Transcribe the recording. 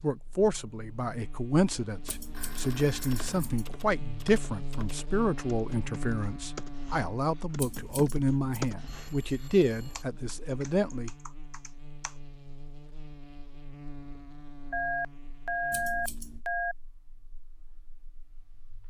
struck forcibly by a coincidence, suggesting something quite different from spiritual interference, I allowed the book to open in my hand, which it did at this evidently